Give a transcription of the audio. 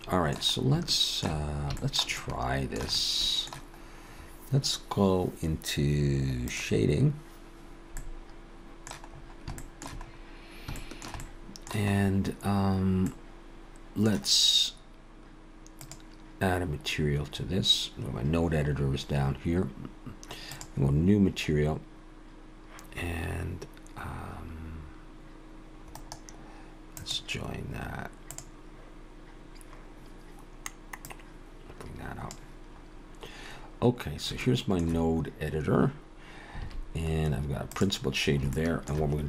All right, so let's try this. Let's go into shading. And let's add a material to this. My node editor is down here. Go new material, and let's join that. Bring that up. Okay, so here's my node editor, and I've got a principled shader there. And what we're going